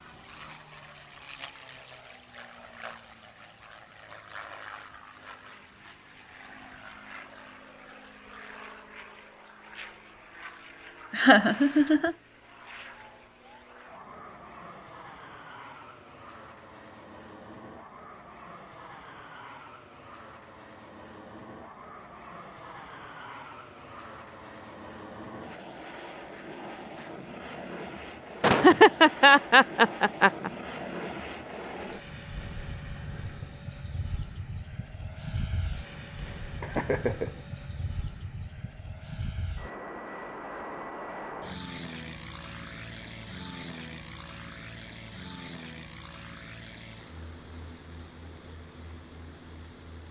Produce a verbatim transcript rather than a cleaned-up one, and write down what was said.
(no speech)